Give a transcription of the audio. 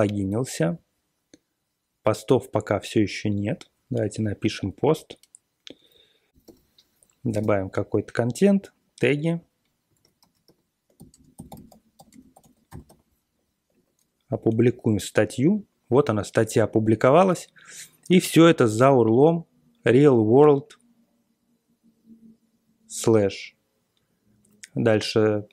логинился. Постов пока все еще нет. Давайте напишем пост. Добавим какой-то контент, теги. Опубликуем статью. Вот она, статья опубликовалась. И все это за URL real world / Дальше